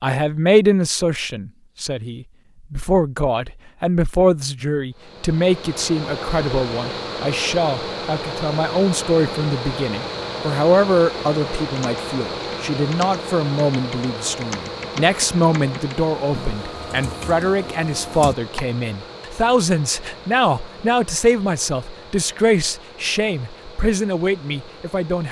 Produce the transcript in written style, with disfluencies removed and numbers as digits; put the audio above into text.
"I have made an assertion," said he, "before God and before this jury, to make it seem a credible one. I shall have to tell my own story from the beginning, for however other people might feel, she did not for a moment believe the story." Next moment the door opened, and Frederick and his father came in. "Thousands! Now to save myself! Disgrace, shame, prison await me if I don't